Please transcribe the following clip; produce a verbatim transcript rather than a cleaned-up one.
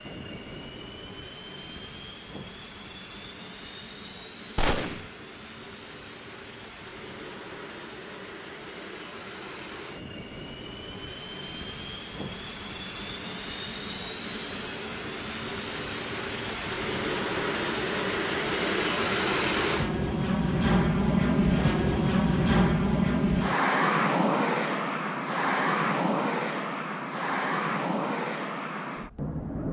(no speech)